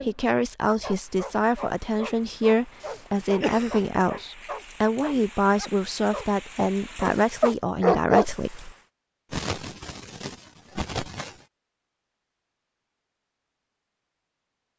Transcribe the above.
He carries out his desire for attention here as in everything else, and what he buys will serve that end directly or indirectly.